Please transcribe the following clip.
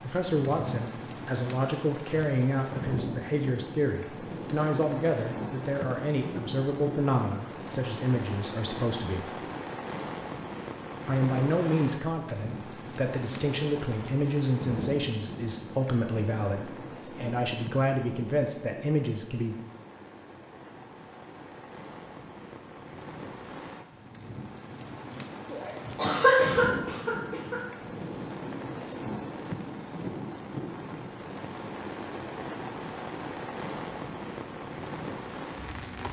Professor Watson, as a logical carrying out of his behaviorist theory, denies altogether that there are any observable phenomena such as images are supposed to be. I am by no means confident that the distinction between images and sensations is ultimately valid, and I should be glad to be convinced that images can be